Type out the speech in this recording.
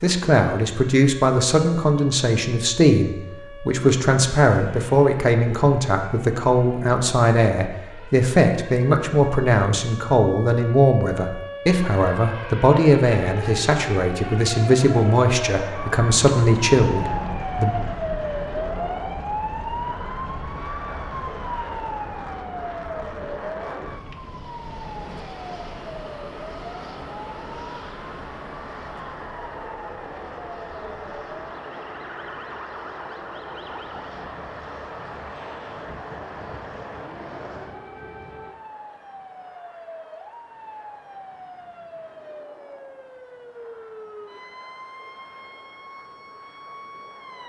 This cloud is produced by the sudden condensation of steam, which was transparent before it came in contact with the cold outside air, the effect being much more pronounced in cold than in warm weather. If, however, the body of air that is saturated with this invisible moisture becomes suddenly chilled,